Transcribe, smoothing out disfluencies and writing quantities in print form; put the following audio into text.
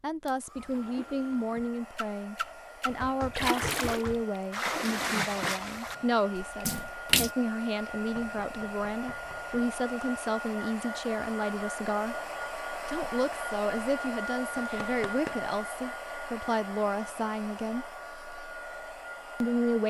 And thus, between weeping, mourning, and praying, an hour passed slowly away, and the tea bell rang. "No," he said, taking her hand and leading her out to the veranda, where he settled himself in an easy chair and lighted a cigar. "Don't look so, as if you had done something very wicked, Elsie," replied Laura, sighing again.